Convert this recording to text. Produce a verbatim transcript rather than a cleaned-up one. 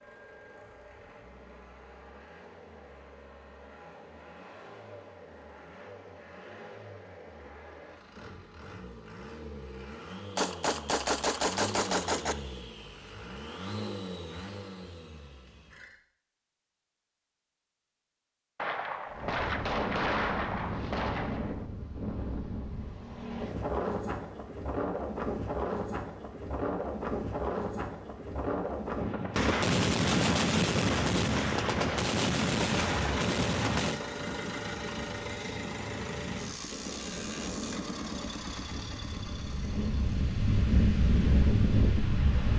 (no speech)